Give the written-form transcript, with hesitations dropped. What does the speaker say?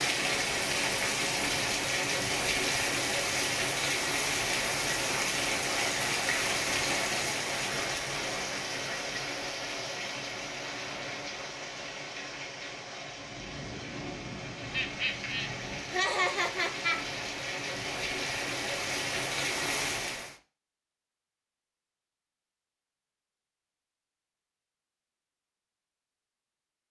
(no speech)